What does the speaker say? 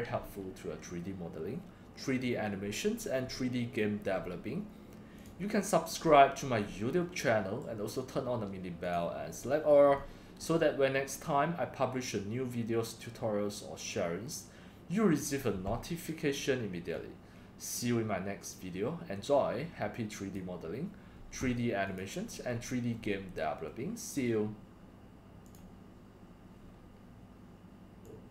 helpful to 3D modeling, 3D animations, and 3D game developing. You can subscribe to my YouTube channel and also turn on the mini bell and select all so that when next time I publish a new videos, tutorials, or sharings, you receive a notification immediately. See you in my next video. Enjoy happy 3D modeling, 3D animations, and 3D game developing. See you.